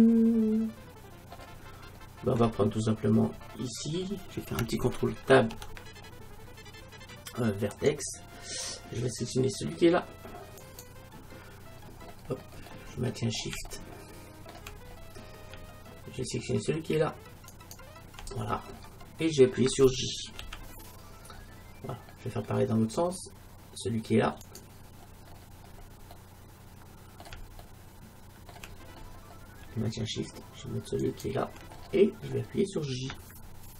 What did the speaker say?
On va prendre tout simplement ici. Je vais faire un petit contrôle tab vertex. Je vais sélectionner celui qui est là. Hop, je maintiens shift. Je vais sélectionner celui qui est là. Voilà. Et je vais appuyer sur J. Voilà. Je vais faire pareil dans l'autre sens. Celui qui est là. Je maintiens shift. Je vais mettre celui qui est là. Et je vais appuyer sur J.